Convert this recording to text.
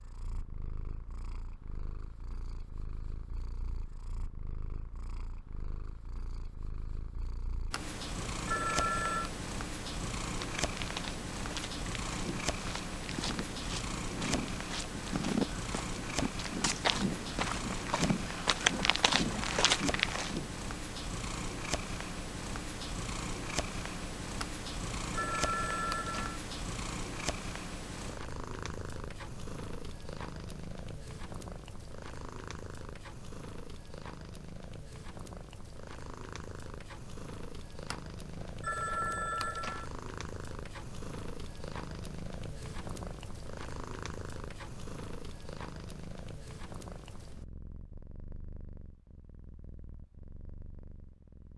(no speech)